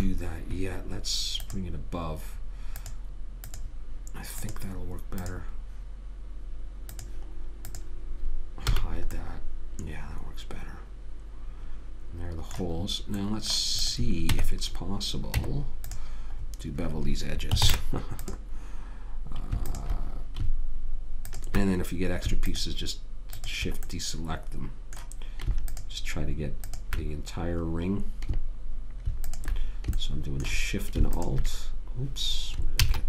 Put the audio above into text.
do that yet. Let's bring it above. I think that'll work better. Hide that. Yeah, that works better. And there are the holes. Now let's see if it's possible to bevel these edges. And then if you get extra pieces, just shift deselect them. Just try to get the entire ring. So I'm doing shift and alt. Oops, where did I get